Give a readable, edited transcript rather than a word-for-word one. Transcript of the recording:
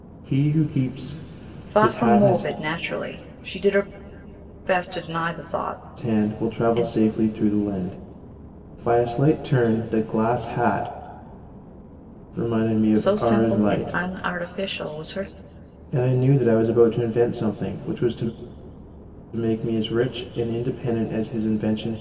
He who keeps far from morbid naturally, she did her best to deny the thought. His hand will travel safely through the land. By a slight turn the glass hat reminded me of so simple light. And unartificial was her. And I knew that I was about to invent something which was to make me as rich and independent as his invention